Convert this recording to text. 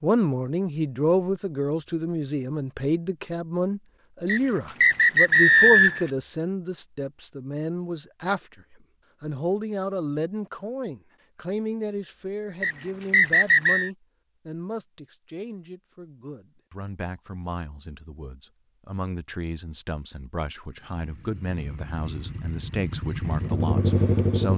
One morning he drove with the girls to the museum and paid the cabman a lira. But before he could ascend the steps the man was after him, and holding out a leaden coin, claiming that his fare had given him bad money and must exchange it for good. Run back for miles into the woods, among the trees and stumps and brush which hide a good many of the houses and the stakes which mark the lots. So